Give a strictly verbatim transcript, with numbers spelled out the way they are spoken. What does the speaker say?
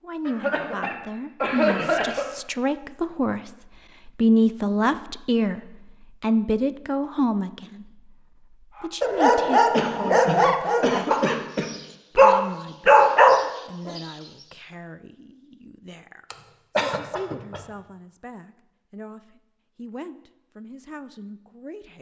When you have got there, you must just strike the horse beneath the left ear and bid it go home again. But you may take the horse on my back, and then I will carry you there. So she seated herself on his back, and off he went from his house in great haste.